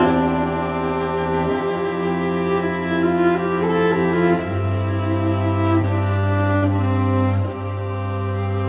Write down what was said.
(no speech)